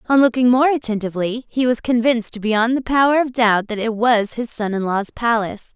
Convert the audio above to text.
On looking more attentively, he was convinced beyond the power of doubt that it was his son-in-law's palace.